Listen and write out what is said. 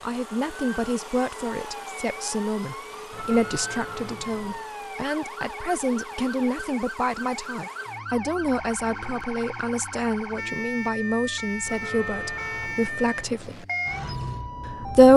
"I have nothing but his word for it," said Sir Norman, in a distracted tone, "and at present can do nothing but bite my tongue." "I don't know as I properly understand what you mean by emotion," said Hubert, reflectively. "Though